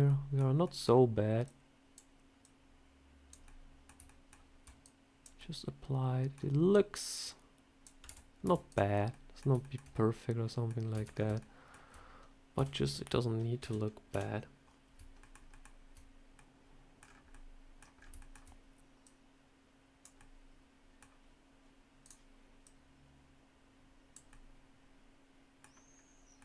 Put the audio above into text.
We are not so bad. Just applied. It looks not bad. It's not be perfect or something like that, but just it doesn't need to look bad.